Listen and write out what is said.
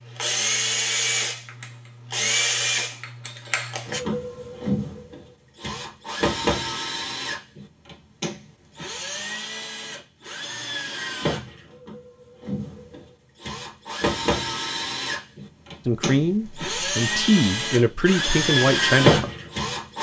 Some cream and tea in a pretty pink and white china cup.